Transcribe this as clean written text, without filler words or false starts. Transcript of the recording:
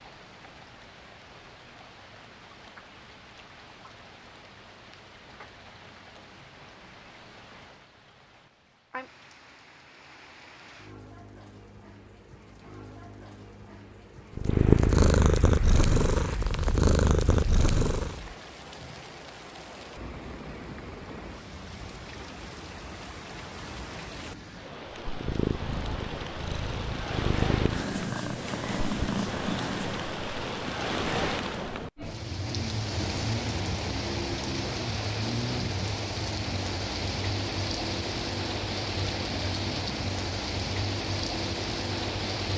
I'm